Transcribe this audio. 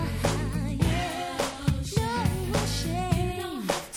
(no speech)